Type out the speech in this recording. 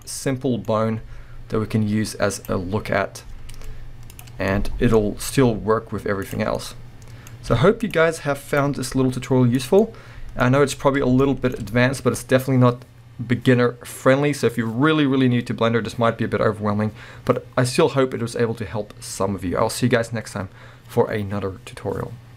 simple bone that we can use as a look at, and it'll still work with everything else. So I hope you guys have found this little tutorial useful. I know it's probably a little bit advanced, but it's definitely not beginner friendly. So if you're really new to Blender, this might be a bit overwhelming, but I still hope it was able to help some of you. I'll see you guys next time for another tutorial.